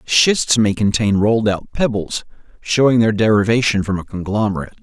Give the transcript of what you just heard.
Schists may contain rolled-out pebbles, showing their derivation from a conglomerate.